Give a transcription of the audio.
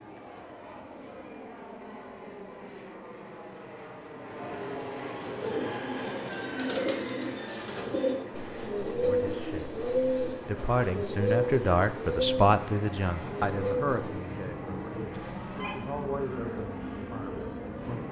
departing soon after dark for the spot through the jungle. And the hurricane hit. No way does it.